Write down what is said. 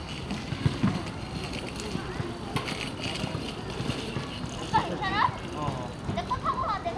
(no speech)